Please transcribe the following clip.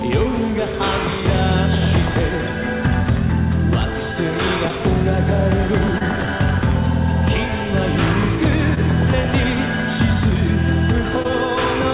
(no speech)